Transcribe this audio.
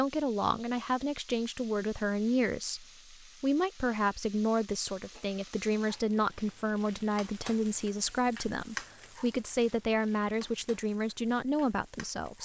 don't get along and I haven't exchanged a word with her in years. We might perhaps ignore this sort of thing if the dreamers did not confirm or deny the tendencies ascribed to them. We could say that they are matters which the dreamers do not know about themselves.